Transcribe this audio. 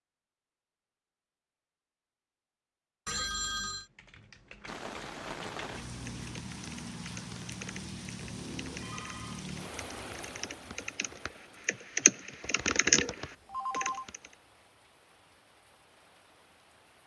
(no speech)